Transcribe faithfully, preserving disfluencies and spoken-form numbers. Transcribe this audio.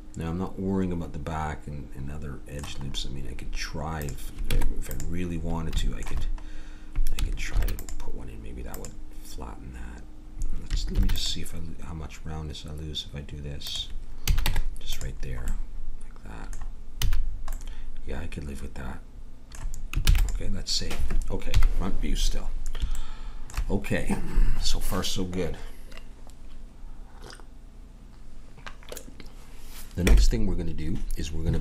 Now I'm not worrying about the back and, and other edge loops. I mean, I could try if, if I really wanted to. I could I could try to put one in. Maybe that would flatten that. Let's, let me just see if I how much roundness I lose if I do this. Just right there, like that. Yeah, I could live with that. Okay, let's see. Okay, front view still. Okay, so far so good. The next thing we're going to do is we're going to